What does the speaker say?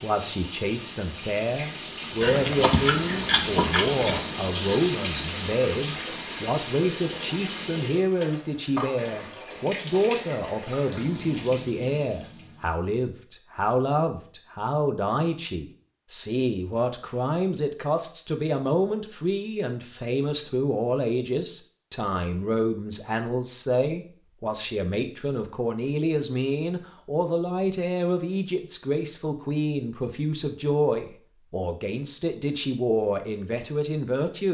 while she chaste and fair, where the King or more a Roman bed, what race of chiefs and heroes did she bear? What daughter of her beauties was the heir? How lived, how loved, how died she? See what crimes it costs to be a moment free and famous through all ages. Time Rome's annals say, was she a matron of Cornelia's mien, or the light heir of Egypt's graceful queen, profuse of joy? Or 'gainst it did she war, inveterate in virtue?